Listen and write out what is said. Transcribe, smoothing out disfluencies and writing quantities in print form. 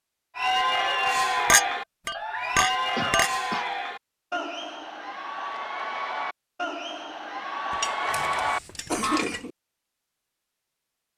(no speech)